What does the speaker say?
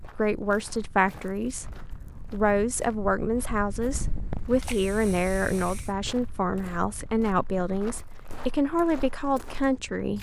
great worsted factories, rows of workmen's houses, with here and there an old-fashioned farmhouse and outbuildings. It can hardly be called country